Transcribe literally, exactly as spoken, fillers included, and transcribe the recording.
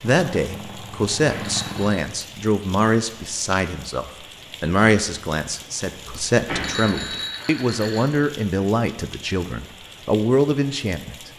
That day, Cosette's glance drove Marius beside himself, and Marius's glance set Cosette to trembling. It was a wonder and delight to the children, a world of enchantment.